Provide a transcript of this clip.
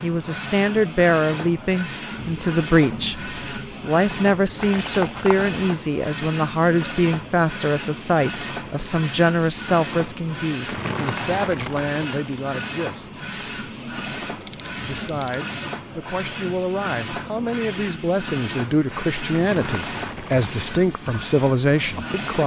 He was a standard-bearer leaping into the breach. Life never seems so clear and easy as when the heart is beating faster at the sight of some generous self-risking deed. In savage land, they do not exist. Besides, the question will arise, how many of these blessings are due to Christianity, as distinct from civilization?